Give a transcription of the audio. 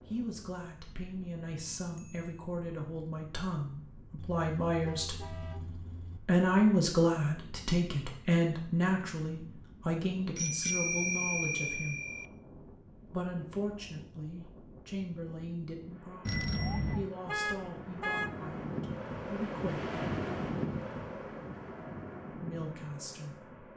He was glad to pay me a nice sum every quarter to hold my tongue, replied Myers. And I was glad to take it, and naturally, I gained a considerable knowledge of him. But unfortunately, Chamberlain didn't prosper. He lost all he got by it pretty quick. Milcaster.